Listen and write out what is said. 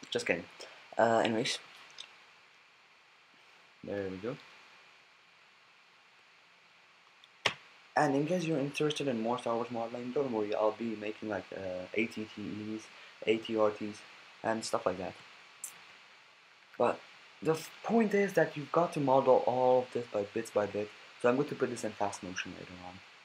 Just kidding. Anyways, there we go. And in case you're interested in more Star Wars modeling, don't worry, I'll be making like ATTEs, ATRTs, and stuff like that. But the point is that you've got to model all of this by bit, so I'm going to put this in fast motion later on.